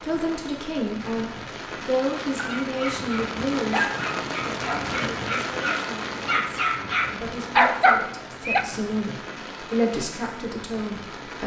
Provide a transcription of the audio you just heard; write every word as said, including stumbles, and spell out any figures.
Tell them to the king, although his mediation with rulers has prompted the restoration of the peace, but his protectorate accepts so many. In a distracted tone,